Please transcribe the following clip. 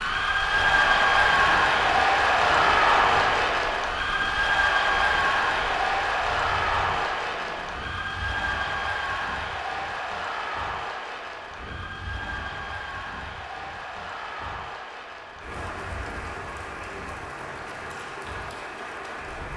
(no speech)